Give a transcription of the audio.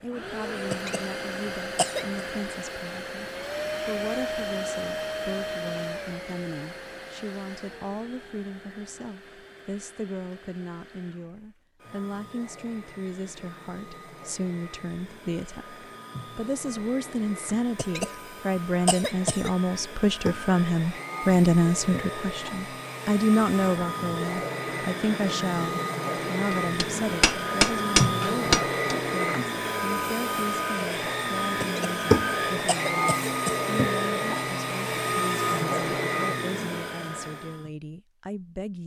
He would probably have met Yuba in the princess part of her. For what of Harissa, both royal and feminine, she wanted all the freedom for herself. This the girl could not endure, and lacking strength to resist, her heart soon returned to the attack. "But this is worse than insanity," cried Brandon as he almost pushed her from him. Brandon answered her question. "I do not know, Rockelia. I think I shall. Now that I have said it, what is my reward?" And the fair face colored, proud and rosy, with her eyes. "What is it?" answered, "dear lady. I beg you."